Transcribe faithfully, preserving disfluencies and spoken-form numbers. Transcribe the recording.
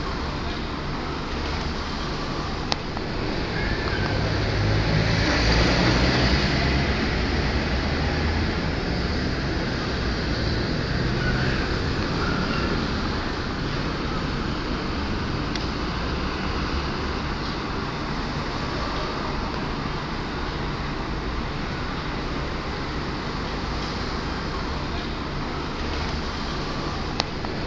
(no speech)